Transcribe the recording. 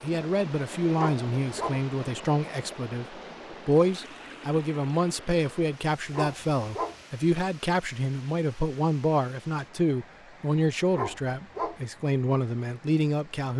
He had read but a few lines when he exclaimed with a strong expletive, "Boys, I would give a month's pay if we had captured that fellow. If you had captured him, it might have put 1 bar, if not 2, on your shoulder strap," exclaimed one of the men, leading up Calhoun.